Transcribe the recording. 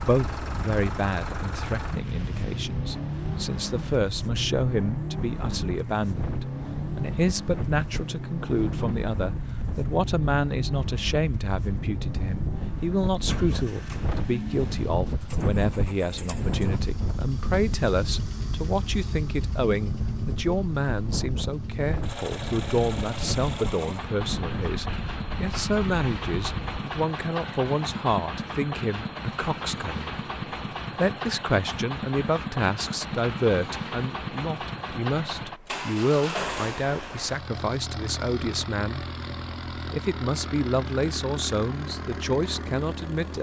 both very bad and threatening indications, since the first must show him to be utterly abandoned, and it is but natural to conclude from the other that what a man is not ashamed to have imputed to him, he will not scruple to be guilty of whenever he has an opportunity. And pray tell us to what you think it owing that your man seems so careful to adorn that self-adorned person of his, yet so manages that one cannot for one's heart think him a coxcomb. Let this question and the above tasks divert, and not you must, you will, I doubt, be sacrificed to this odious man. If it must be Lovelace or Solmes, the choice cannot admit